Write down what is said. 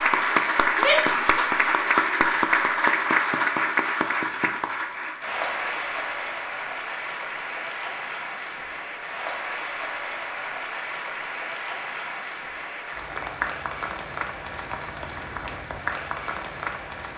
(no speech)